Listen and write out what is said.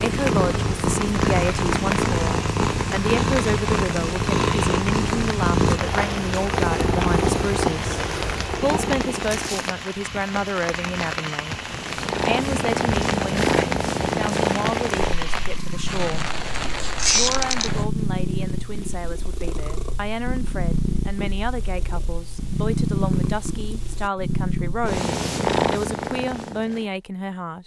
Echo Lodge was to sing the gaieties once more, and the echoes over the river were kept busy mimicking the laughter that rang in the old garden behind the spruces. Paul spent his first fortnight with his grandmother Irving in Avonlea. Anne was there to meet him when he came, and found him wild with eagerness to get to the shore. Laura and the Golden Lady and the twin sailors would be there. Diana and Fred, and many other gay couples, loitered along the dusky, starlit country road. There was a queer, lonely ache in her heart.